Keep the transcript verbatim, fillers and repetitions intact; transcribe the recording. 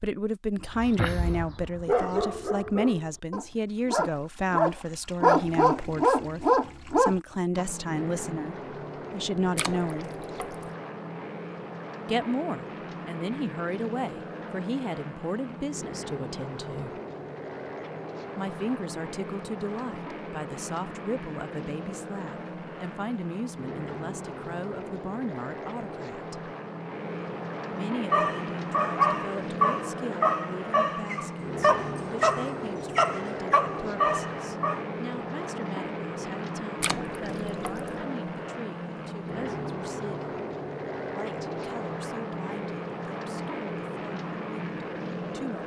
But it would have been kinder, I now bitterly thought, if, like many husbands, he had years ago found for the story he now poured forth some clandestine listener I should not have known. Get more, and then he hurried away, for he had important business to attend to. My fingers are tickled to delight by the soft ripple of a baby's laugh, and find amusement in the lusty crow of the barnyard autocrat. Many of the Indian tribes developed great skill in weaving of baskets, which they used for many different purposes. Now, Master Matty Mouse had a time that led right beneath the tree where the two cousins were sitting. Light and color so blinded that they obscured the flame of the wind. Too much